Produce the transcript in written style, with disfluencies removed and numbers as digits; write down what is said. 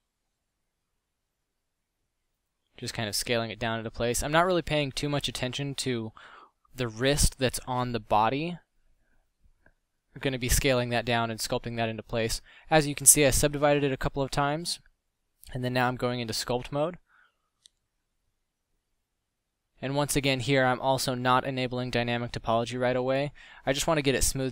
Just kind of scaling it down into place. I'm not really paying too much attention to the wrist that's on the body. I'm going to be scaling that down and sculpting that into place. As you can see, I subdivided it a couple of times, and then now I'm going into sculpt mode. And once again here, I'm also not enabling dynamic topology right away. I just want to get it smooth